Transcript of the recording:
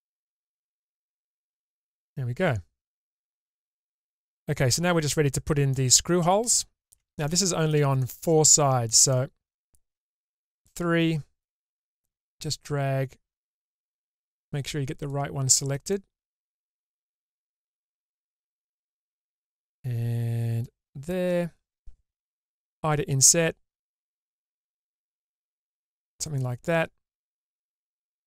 There we go. Okay, so now we're just ready to put in the screw holes. Now this is only on 4 sides, so 3, just drag, make sure you get the right one selected. And there, hide it inset, something like that.